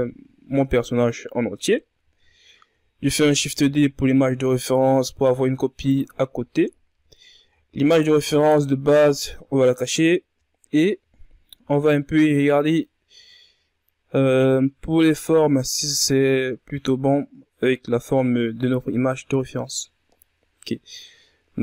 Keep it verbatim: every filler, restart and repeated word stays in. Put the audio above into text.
mon personnage en entier. Je fais un Shift D pour l'image de référence pour avoir une copie à côté. L'image de référence de base, on va la cacher. Et on va un peu y regarder. Euh, pour les formes, si c'est plutôt bon avec la forme de notre image de référence. Ok.